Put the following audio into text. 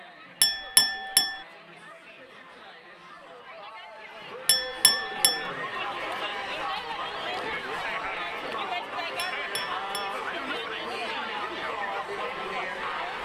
(no speech)